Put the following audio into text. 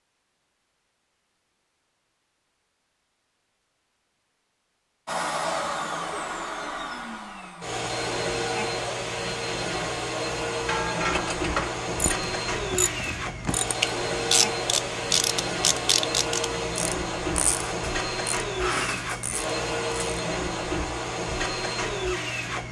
(no speech)